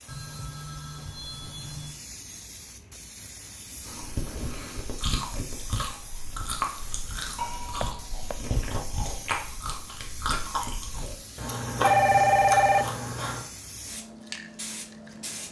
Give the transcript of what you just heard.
(no speech)